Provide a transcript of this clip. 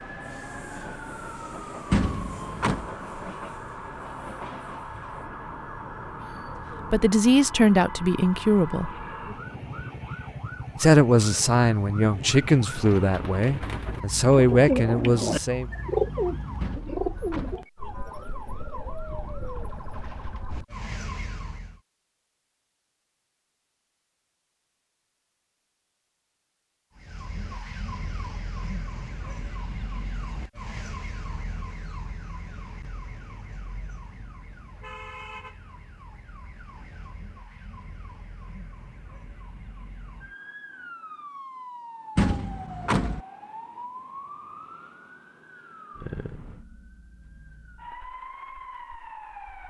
But the disease turned out to be incurable. Said it was a sign when young chickens flew that way, and so he reckoned it was the same.